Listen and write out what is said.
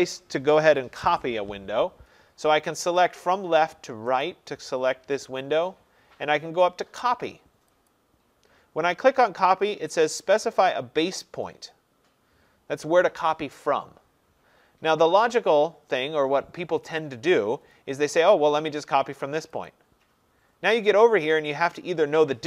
to go ahead and copy a window. So I can select from left to right to select this window, and I can go up to copy. When I click on copy, it says specify a base point. That's where to copy from. Now the logical thing, or what people tend to do, is they say, oh, well, let me just copy from this point. Now you get over here and you have to either know the